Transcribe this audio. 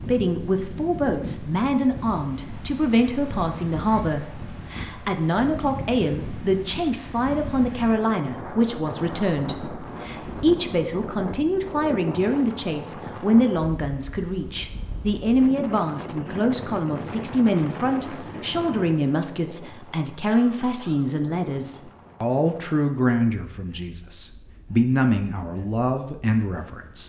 bidding with 4 boats manned and armed to prevent her passing the harbour. At 9:00 a.m, the chase fired upon the Carolina, which was returned. Each vessel continued firing during the chase when their long guns could reach. The enemy advanced in close column of 60 men in front, shouldering their muskets and carrying fascines and ladders. All true grandeur from Jesus, benumbing our love and reverence.